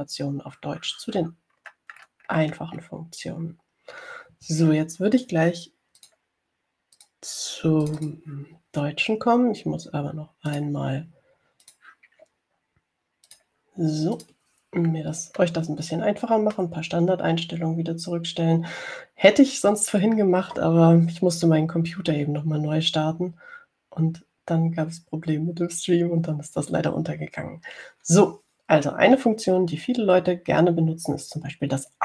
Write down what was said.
Informationen auf Deutsch zu den einfachen Funktionen. So, jetzt würde ich gleich zum Deutschen kommen. Ich muss aber noch einmal so euch das ein bisschen einfacher machen, ein paar Standardeinstellungen wieder zurückstellen. Hätte ich sonst vorhin gemacht, aber ich musste meinen Computer eben nochmal neu starten und dann gab es Probleme mit dem Stream und dann ist das leider untergegangen. So, also eine Funktion, die viele Leute gerne benutzen, ist zum Beispiel das